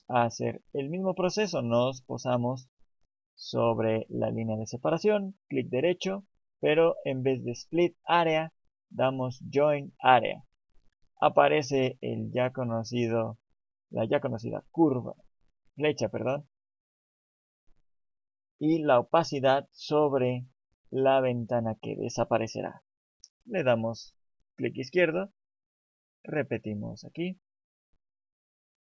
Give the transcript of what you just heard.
a hacer el mismo proceso. Nos posamos sobre la línea de separación, clic derecho, pero en vez de Split Area, damos Join Area. Aparece la ya conocida flecha, y la opacidad sobre la ventana que desaparecerá. Le damos clic izquierdo, repetimos aquí,